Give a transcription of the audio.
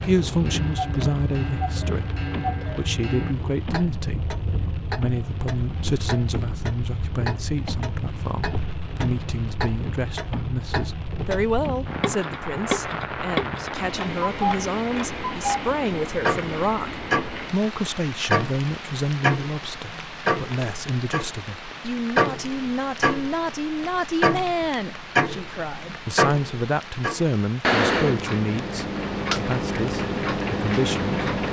Hugh's function was to preside over history, which she did with great dignity. Many of the prominent citizens of Athens occupying seats on the platform, the meetings being addressed by Mrs. "Very well," said the prince, and, catching her up in his arms, he sprang with her from the rock. Small crustacean very much resembling the lobster, but less indigestible. "You naughty, naughty, naughty, naughty man!" she cried. The science of adapting sermon to the spiritual needs, capacities, and conditions